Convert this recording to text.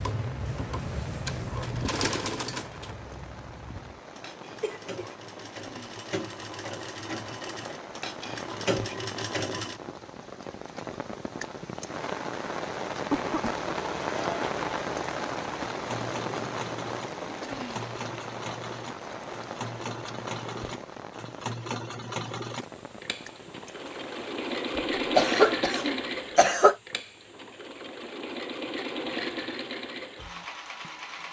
(no speech)